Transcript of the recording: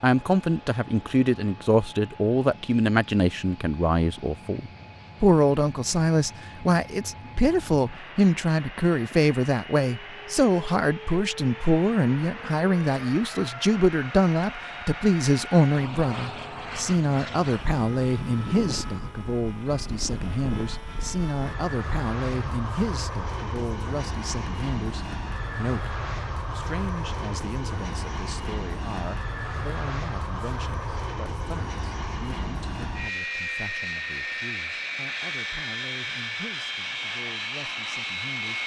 I am confident to have included and exhausted all that human imagination can rise or fall. Poor old Uncle Silas. Why, it's pitiful, him trying to curry favor that way. So hard-pushed and poor, and yet hiring that useless Jupiter Dunlap to please his ornery brother. Seen our other pal lay in his stock of old rusty second-handers. Note, strange as the incidents of this story are, they are not inventions, but facts, leading to the public confession of the accused. Our other pal lay in his stock of old rusty second-handers.